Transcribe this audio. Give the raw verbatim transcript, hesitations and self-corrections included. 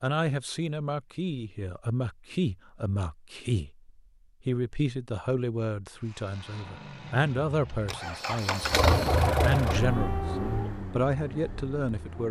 And I have seen a marquis here, a marquis, a marquis. He repeated the holy word three times over. And other persons, high and small, and generals. But I had yet to learn if it were